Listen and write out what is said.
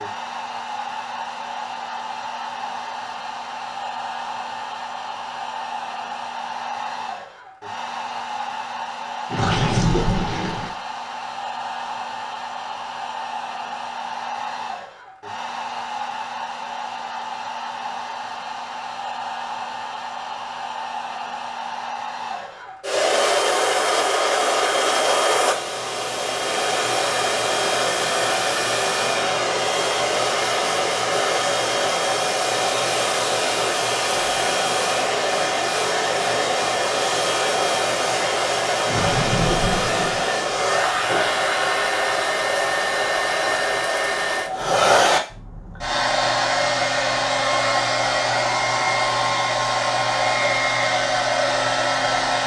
(no speech)